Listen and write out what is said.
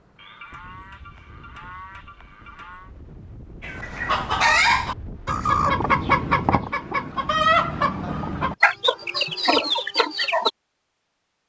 (no speech)